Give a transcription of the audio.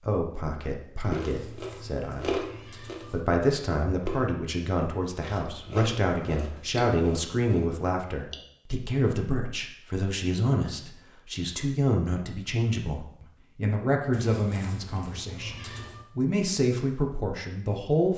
"Oh, Pocket, Pocket!" said I. But by this time the party which had gone towards the house rushed out again, shouting and screaming with laughter. "Take care of the Birch, for though she is honest, she is too young not to be changeable." In the records of a man's conversation we may safely proportion the whole